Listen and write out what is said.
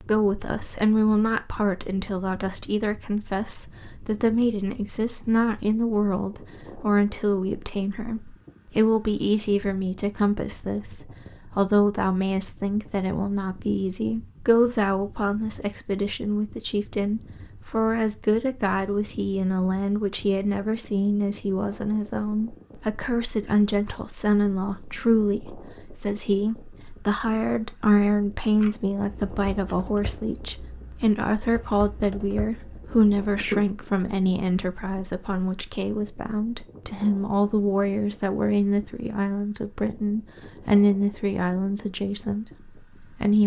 Go with us, and we will not part until thou dost either confess that the maiden exists not in the world, or until we obtain her. It will be easy for me to compass this, although thou mayest think that it will not be easy. Go thou upon this expedition with the chieftain, for as good a guide was he in a land which he had never seen as he was in his own. Accursed ungentle son-in-law, truly, says he, the hard iron pains me like the bite of a horse-leech. And Arthur called Bedwyr, who never shrank from any enterprise upon which Kay was bound, to him all the warriors that were in the 3 islands of Britain, and in the 3 islands adjacent. And he